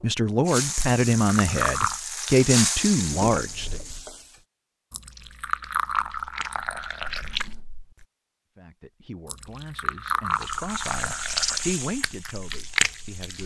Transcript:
Mr. Lord patted him on the head, gave him 2 large sticks. The fact that he wore glasses and was cross-eyed, he winked at Toby. He had a good